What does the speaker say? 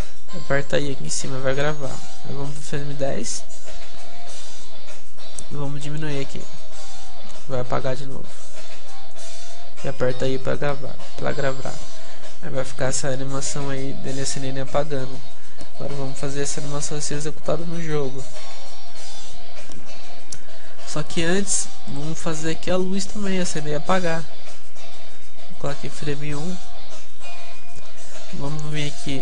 Aperta aí aqui em cima, vai gravar. Aí vamos pro frame 10 e vamos diminuir aqui. Vai apagar de novo. E aperta aí pra gravar. Aí vai ficar essa animação aí dele acendendo e apagando. Agora vamos fazer essa animação ser executada no jogo. Só que antes, vamos fazer aqui a luz também, acender e apagar. Vou colocar aqui frame 1. Vamos vir aqui